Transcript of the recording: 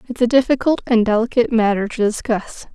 It's a difficult and delicate matter to discuss.